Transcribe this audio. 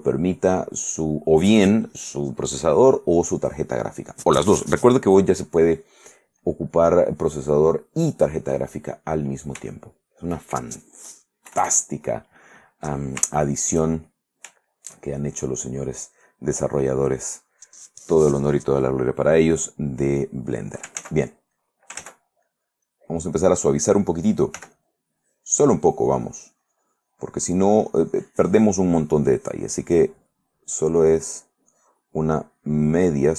permita o bien su procesador o su tarjeta gráfica, o las dos. Recuerda que hoy ya se puede ocupar procesador y tarjeta gráfica al mismo tiempo. Es una fantástica adición que han hecho los señores desarrolladores. Todo el honor y toda la gloria para ellos de Blender. Bien, vamos a empezar a suavizar un poquitito, solo un poco, vamos, porque si no perdemos un montón de detalles, así que solo es una media